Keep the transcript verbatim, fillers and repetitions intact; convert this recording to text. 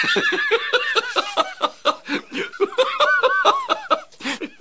(no speech)